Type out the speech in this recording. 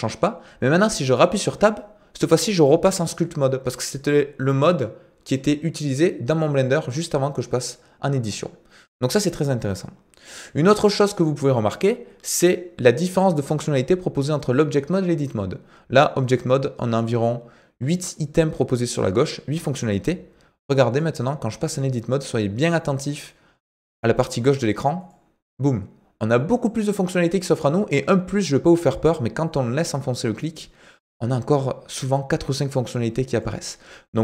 change pas. Mais maintenant, si je rappuie sur Tab, cette fois-ci, je repasse en Sculpt Mode parce que c'était le mode qui était utilisé dans mon Blender juste avant que je passe en édition. Donc ça, c'est très intéressant. Une autre chose que vous pouvez remarquer, c'est la différence de fonctionnalité proposée entre l'Object Mode et l'Edit Mode. Là, Object Mode, on a environ 8 items proposés sur la gauche, 8 fonctionnalités. Regardez maintenant, quand je passe en Edit Mode, soyez bien attentifs à la partie gauche de l'écran. Boum. On a beaucoup plus de fonctionnalités qui s'offrent à nous. Et un plus, je ne vais pas vous faire peur, mais quand on laisse enfoncer le clic, on a encore souvent 4 ou 5 fonctionnalités qui apparaissent. Donc,